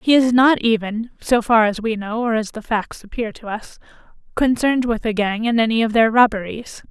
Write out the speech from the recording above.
He is not even, so far as we know or as the facts appear to us, concerned with the gang in any of their robberies.